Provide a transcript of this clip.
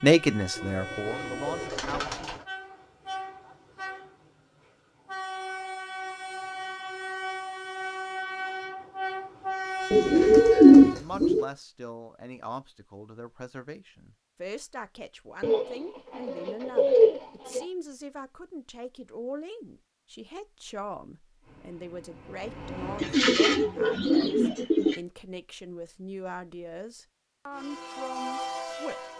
Nakedness, therefore, belongs to the power. Much less still any obstacle to their preservation. First I catch one thing, and then another. It seems as if I couldn't take it all in. She had charm, and there was a great demand for in connection with new ideas. From, well,